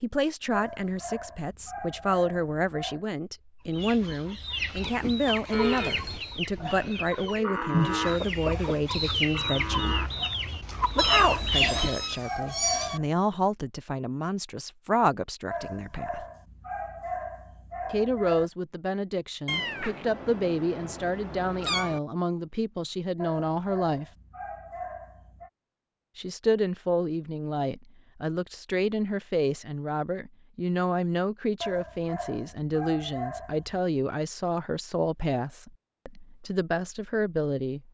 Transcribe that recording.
He placed Trot and her 6 pets, which followed her wherever she went, in one room, and Cap'n Bill in another, and took Button-Bright away with him to show the boy the way to the king's bedchamber. "Look out!" cried the parrot sharply, and they all halted to find a monstrous frog obstructing their path. Kate arose with the benediction, picked up the baby, and started down the aisle among the people she had known all her life. She stood in full evening light. I looked straight in her face, and Robert, you know I'm no creature of fancies and delusions. I tell you I saw her soul pass, to the best of her ability,